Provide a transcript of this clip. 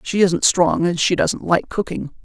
She isn't strong and she doesn't like cooking.